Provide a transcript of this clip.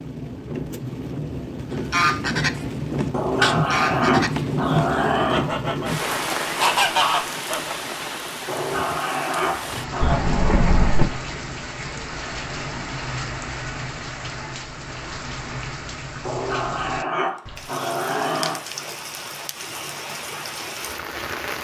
(no speech)